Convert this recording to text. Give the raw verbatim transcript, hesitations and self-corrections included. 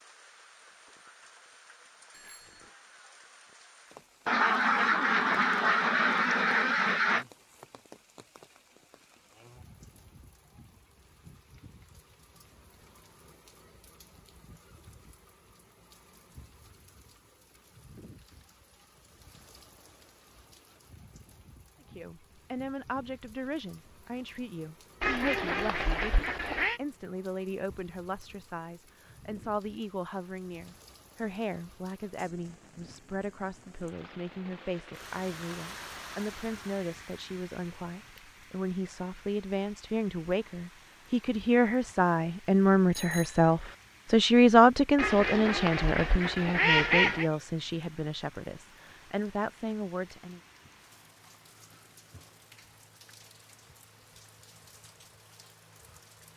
You, and am an object of derision. I entreat you. Make me less ridiculous. Instantly the lady opened her lustrous eyes and saw the eagle hovering near. Her hair, black as ebony, was spread across the pillows, making her face look ivory white, and the prince noticed that she was unquiet. And when he softly advanced, fearing to wake her, he could hear her sigh and murmur to herself. So she resolved to consult an enchanter of whom she had heard a great deal since she had been a shepherdess, and without saying a word to anyone,